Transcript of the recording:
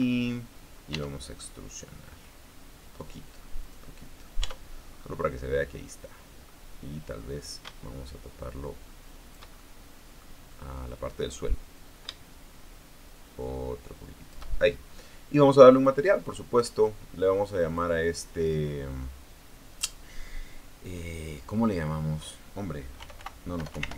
y vamos a extrusionar poquito, solo para que se vea que ahí está. Y tal vez vamos a taparlo a la parte del suelo, otro poquitito, ahí. Y vamos a darle un material, por supuesto. Le vamos a llamar a este, ¿cómo le llamamos? Hombre, no nos compliquemos.